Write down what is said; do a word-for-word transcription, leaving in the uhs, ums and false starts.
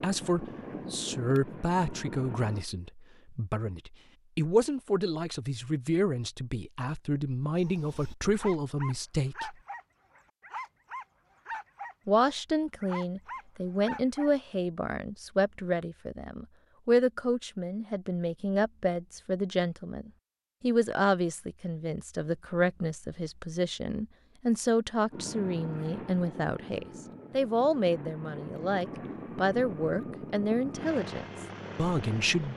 As for Sir Patrick O'Grandison, Baronet, it wasn't for the likes of his reverence to be after the minding of a trifle of a mistake. Washed and clean, they went into a hay barn swept ready for them, where the coachman had been making up beds for the gentlemen. He was obviously convinced of the correctness of his position, and so talked serenely and without haste. They've all made their money alike, by their work and their intelligence. Bargain should